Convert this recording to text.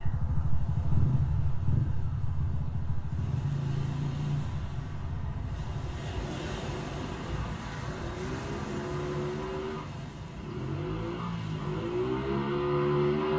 (no speech)